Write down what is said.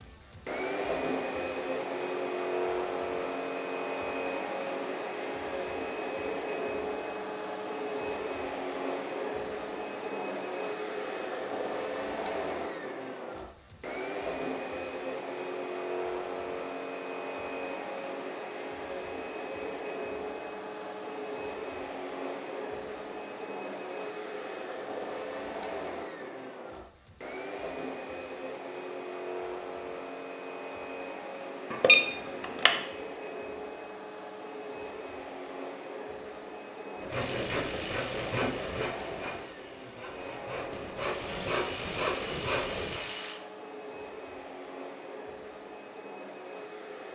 (no speech)